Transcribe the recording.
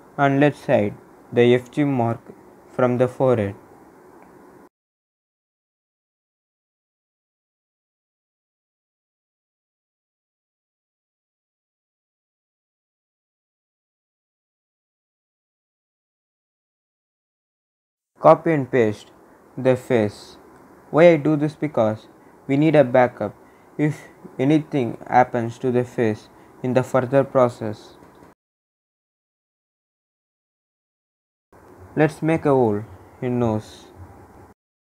On left side, the FG mark from the forehead. Copy and paste the face. Why I do this? Because we need a backup if anything happens to the face in the further process. Let's make a hole in nose.